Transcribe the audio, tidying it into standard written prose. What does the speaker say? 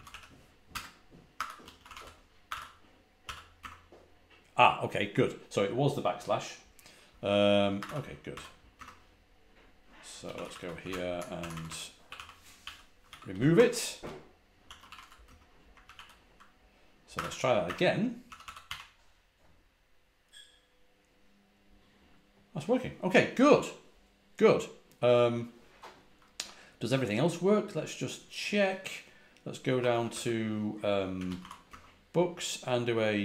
Ah, okay, good. So it was the backslash. Okay, good. So let's go here and remove it. So let's try that again. That's working. Okay, good. Good. Does everything else work? Let's just check. Let's go down to books and do a